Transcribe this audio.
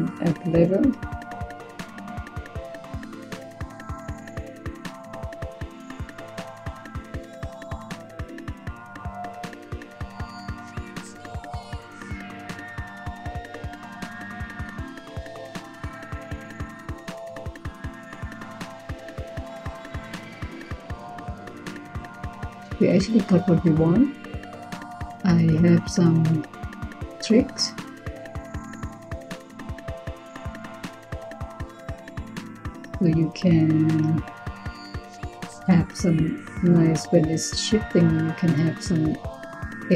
add level. We actually got what we want. I have some tricks. So you can have some nice, when it's shifting, you can have some